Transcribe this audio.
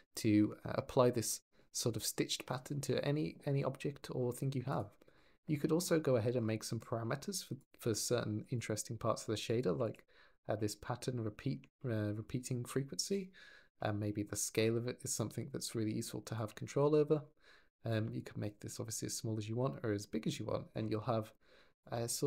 to apply this sort of stitched pattern to any object or thing you have. You could also go ahead and make some parameters for certain interesting parts of the shader, like this pattern repeating frequency. Maybe the scale of it is something that's really useful to have control over. You can make this obviously as small as you want or as big as you want, and you'll have sort